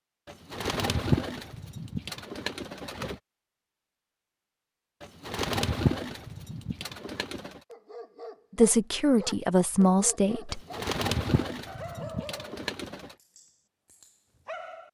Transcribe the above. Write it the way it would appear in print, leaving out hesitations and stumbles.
The security of a small state.